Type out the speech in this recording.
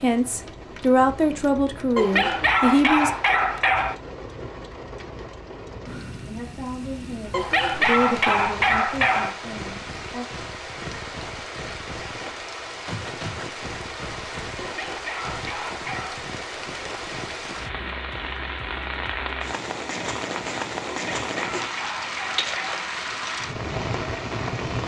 Hence, throughout their troubled career, the Hebrews have found in him their defendant